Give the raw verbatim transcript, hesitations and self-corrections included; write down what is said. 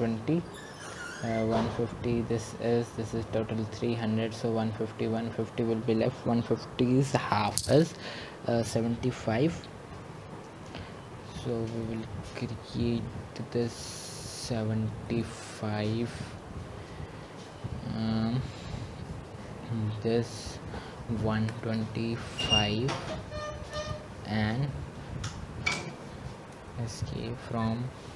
twenty, uh, one fifty this is, this is total three hundred, so one fifty, one fifty will be left. one fifty is half is uh, seventy-five, so we will create this seventy-five, um, this one twenty-five, and escape from